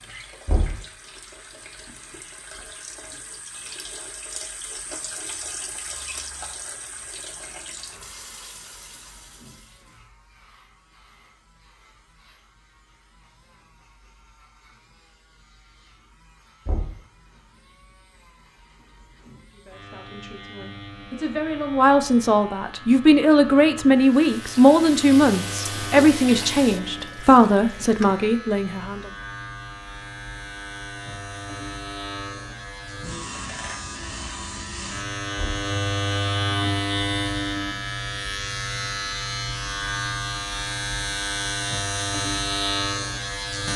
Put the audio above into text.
It's a very long while since all that. You've been ill a great many weeks, more than 2 months. Everything has changed. Father, said Margie, laying her hand on.